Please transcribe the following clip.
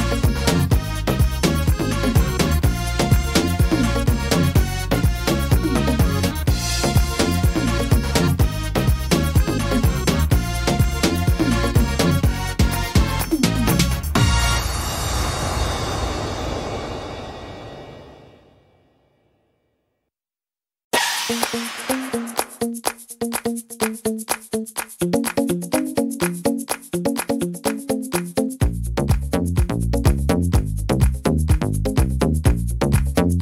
(no speech)